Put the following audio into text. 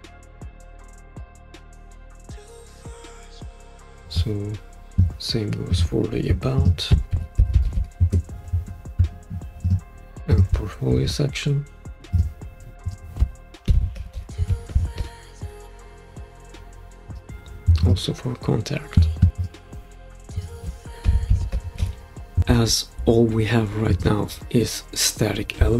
So same goes for the about and portfolio section. Also for contact. As all we have right now is static elements.